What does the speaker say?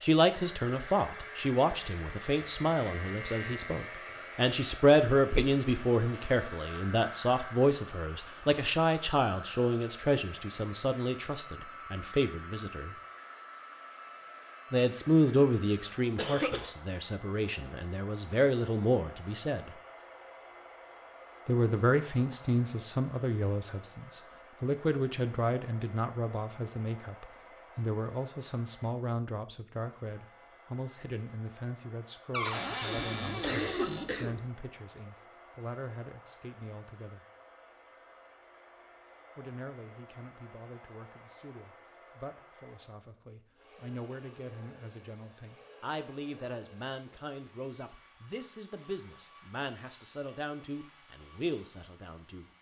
She liked his turn of thought, she watched him with a faint smile on her lips as he spoke, and she spread her opinions before him carefully, in that soft voice of hers, like a shy child showing its treasures to some suddenly trusted and favoured visitor. They had smoothed over the extreme harshness of their separation, and there was very little more to be said. There were the very faint stains of some other yellow substance, a liquid which had dried and did not rub off as the make-up, and there were also some small round drops of dark red, almost hidden in the fancy red scrollwork of the leather-bound tube, granting pictures ink. The latter had escaped me altogether. Ordinarily, he cannot be bothered to work at the studio, but, philosophically, I know where to get him as a general thing. I believe that as mankind grows up, this is the business man has to settle down to, and will settle down to.